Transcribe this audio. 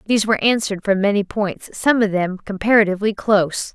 These were answered from many points, some of them comparatively close.